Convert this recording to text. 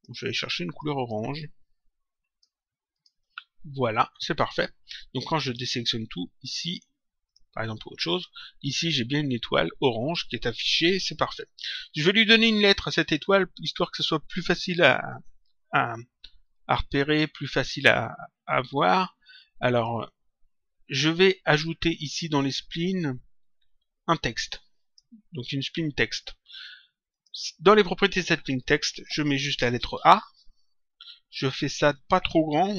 Donc je vais aller chercher une couleur orange. Voilà, c'est parfait. Donc quand je désélectionne tout, ici, par exemple autre chose, ici j'ai bien une étoile orange qui est affichée, c'est parfait. Je vais lui donner une lettre à cette étoile, histoire que ce soit plus facile à repérer, plus facile à voir. Alors, je vais ajouter ici dans les splines un texte. Donc une spline texte. Dans les propriétés de cette spline texte, je mets juste la lettre A. Je fais ça pas trop grand.